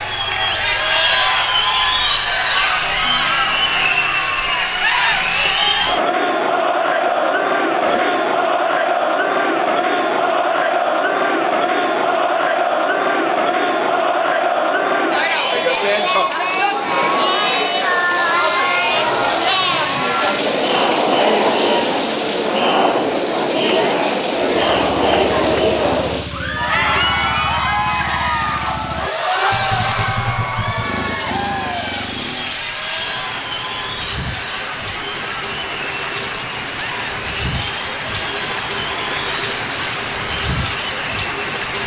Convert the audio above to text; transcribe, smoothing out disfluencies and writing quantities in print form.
Your turn. Come.